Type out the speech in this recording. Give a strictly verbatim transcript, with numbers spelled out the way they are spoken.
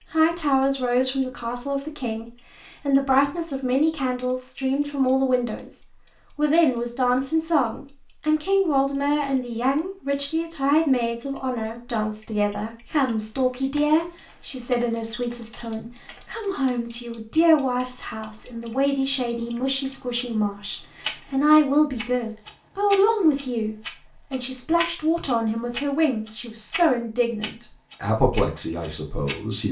High towers rose from the castle of the king, and the brightness of many candles streamed from all the windows. Within was dance and song, and King Waldemar and the young, richly attired maids of honour danced together. "Come, Storky dear," she said in her sweetest tone, "come home to your dear wife's house in the wady, shady, mushy, squishy marsh, and I will be good. Go along with you." And she splashed water on him with her wings. She was so indignant. "Apoplexy, I suppose," he